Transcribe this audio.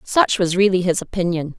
Such was really his opinion.